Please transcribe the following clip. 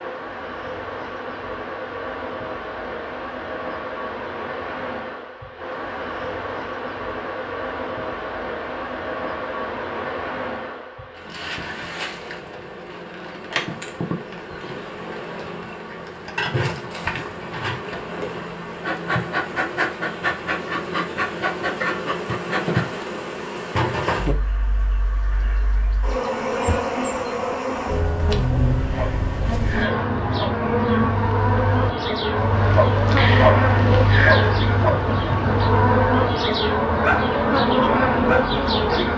(no speech)